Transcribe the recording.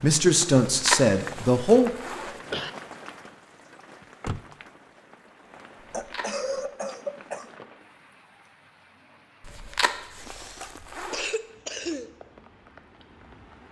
Mr. Stuntz said the whole...